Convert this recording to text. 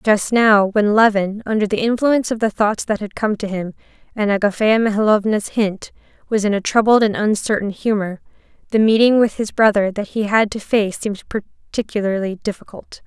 Just now, when Levin, under the influence of the thoughts that had come to him, and Agafea Mikhailovna's hint, was in a troubled and uncertain humor, the meeting with his brother that he had to face seemed particularly difficult.